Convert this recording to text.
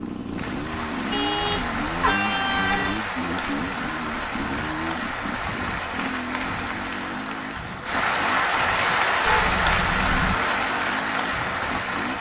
(no speech)